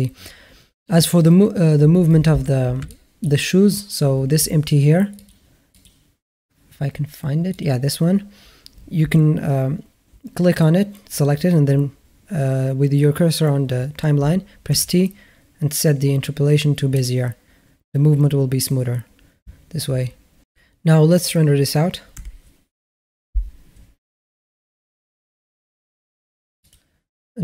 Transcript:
As for the movement of the shoes, so this empty here, if I can find it, yeah, this one, you can click on it, select it, and then with your cursor on the timeline, press T and set the interpolation to Bezier. The movement will be smoother this way. Now let's render this out.